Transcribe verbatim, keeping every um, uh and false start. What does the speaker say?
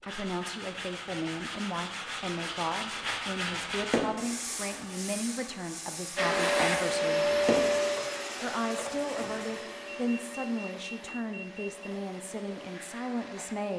I pronounce you a faithful man and wife, and may God, in his good providence, grant you many returns of this happy anniversary. Her eyes still averted, then suddenly she turned and faced the man sitting in silent dismay